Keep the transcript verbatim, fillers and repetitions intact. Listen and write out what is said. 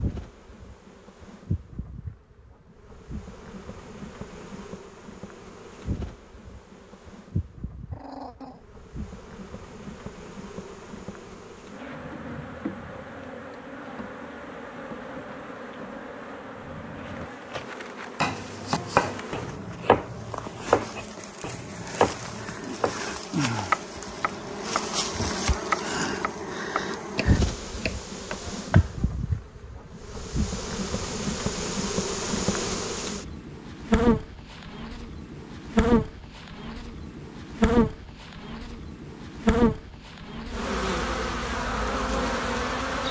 (no speech)